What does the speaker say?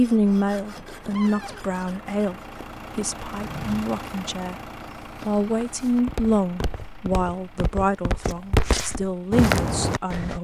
Evening mail and nut brown ale, his pipe and rocking chair, while waiting long, while the bridal throng still lingers unaware.